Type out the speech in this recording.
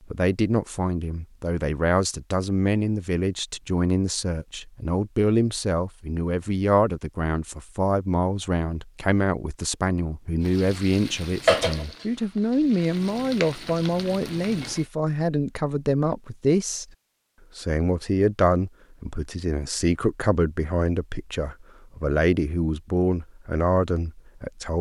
But they did not find him, though they roused 12 men in the village to join in the search, and old Bill himself, who knew every yard of the ground for 5 miles round, came out with the spaniel, who knew every inch of it for 10. You'd have known me a mile off by my white legs if I hadn't covered them up with this. Saying what he had done, and put it in a secret cupboard behind a picture of a lady who was born an Arden at Tol